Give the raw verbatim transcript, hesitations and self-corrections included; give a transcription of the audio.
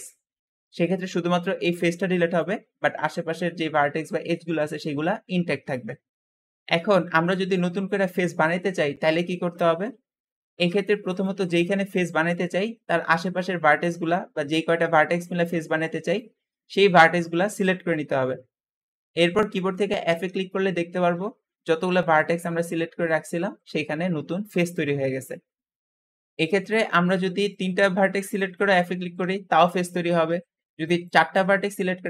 সেক্ষেত্রে শুধুমাত্র এই ফেসটা ডিলিট হবে, বাট আশেপাশের যে ভার্টেক্স বা এজ গুলো আছে সেগুলা ইনট্যাক্ট থাকবে। এখন আমরা যদি নতুন করে ফেস বানাইতে চাই তাহলে কি করতে হবে? এক্ষেত্রে প্রথমত যেইখানে ফেস বানাইতে চাই তার আশেপাশের ভার্টেক্স গুলা বা যেই কয়টা ভার্টেক্স মিলে ফেস বানাইতে চাই সেই ভার্টেক্স গুলা সিলেক্ট করে নিতে হবে। এরপর কিবোর্ড থেকে এফ এ ক্লিক করলে দেখতে পারবো যতগুলো ভার্টেক্স আমরা সিলেক্ট করে রাখছিলাম সেইখানে নতুন ফেস তৈরি হয়ে গেছে। এক্ষেত্রে আমরা যদি তিনটা ভার্টেক্স সিলেক্ট করে এফ এ ক্লিক করি তাও ফেস তৈরি হবে, যদি চারটা ভার্টেক্স সিলেক্ট করে